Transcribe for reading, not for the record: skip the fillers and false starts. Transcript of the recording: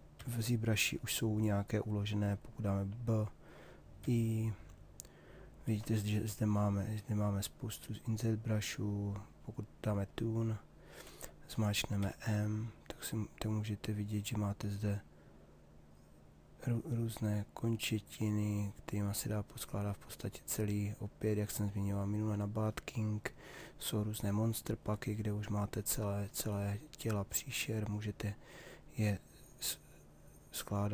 v ZBrushi už jsou nějaké uložené, pokud dáme B, I, vidíte, že zde máme spoustu insert brushů, pokud dáme tune, zmáčkneme M, tak můžete vidět, že máte zde různé končetiny, kterými se dá poskládat v podstatě celý. Opět, jak jsem zmiňoval minule na Batking, jsou různé monster packy, kde už máte celé těla příšer, můžete je skládat